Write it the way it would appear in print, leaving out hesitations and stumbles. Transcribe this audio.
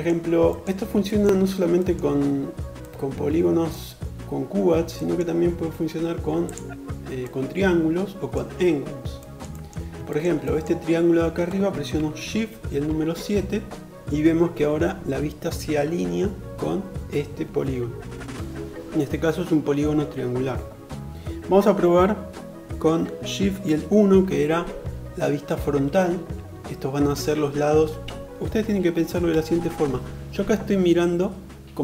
Por ejemplo, esto funciona no solamente con polígonos con cubats, sino que también puede funcionar con triángulos o con n-gons. Por ejemplo, este triángulo de acá arriba, presiono Shift y el número 7 y vemos que ahora la vista se alinea con este polígono. En este caso es un polígono triangular. Vamos a probar con Shift y el 1, que era la vista frontal. Estos van a ser los lados. Ustedes tienen que pensarlo de la siguiente forma. Yo acá estoy mirando